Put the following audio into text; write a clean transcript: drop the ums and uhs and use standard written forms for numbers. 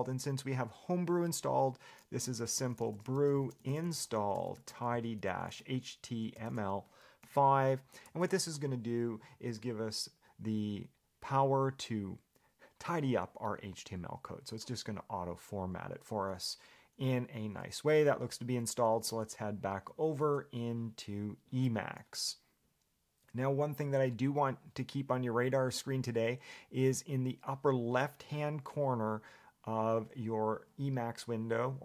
And since we have Homebrew installed, this is a simple brew install tidy-html5. And what this is going to do is give us the power to tidy up our HTML code. So it's just going to auto format it for us in a nice way. That looks to be installed. So let's head back over into Emacs. Now, one thing that I do want to keep on your radar screen today is in the upper left-hand corner of your Emacs window